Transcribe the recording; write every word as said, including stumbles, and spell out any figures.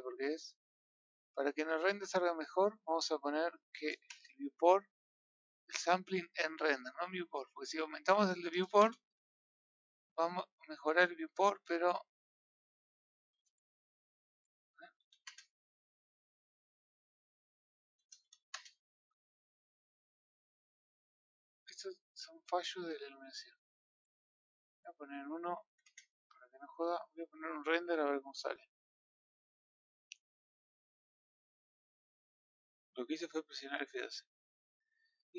porque es para que en el render salga mejor. Vamos a poner que el viewport, el sampling en render, no en viewport, porque si aumentamos el de viewport vamos a mejorar el viewport, pero estos son fallos de la iluminación. Voy a poner uno para que no joda, voy a poner un render a ver cómo sale. Lo que hice fue presionar F doce.